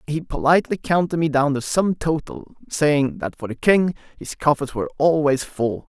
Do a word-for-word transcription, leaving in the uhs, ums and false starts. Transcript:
he politely counted me down the sum total, saying that for the king his coffers were always full.